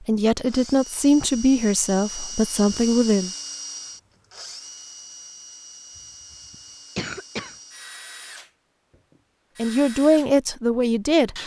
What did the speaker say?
and yet it did not seem to be herself, but something within. And you're doing it the way you did,